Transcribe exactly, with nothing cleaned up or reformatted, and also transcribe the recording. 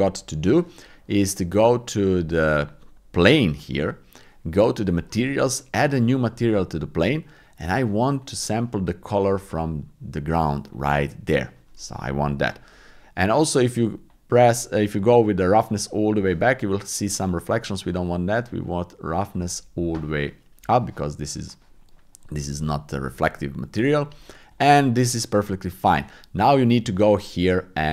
got to do is to go to the plane here, go to the materials, add a new material to the plane, and I want to sample the color from the ground right there. So I want that. And also if you press, uh, if you go with the roughness all the way back, you will see some reflections. We don't want that. We want roughness all the way up, because this is this is not a reflective material, and this is perfectly fine. Now you need to go here and